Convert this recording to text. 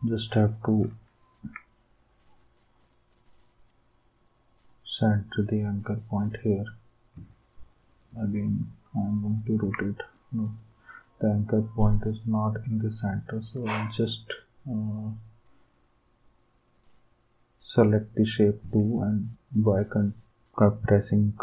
just have to center the anchor point here. Again I'm going to rotate. No, the anchor point is not in the center, so I'll just select the shape 2 and by pressing